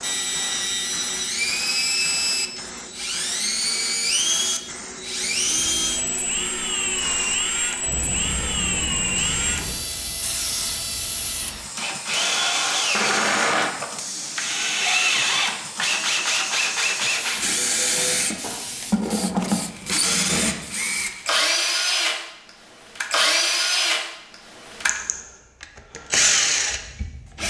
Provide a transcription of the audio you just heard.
(no speech)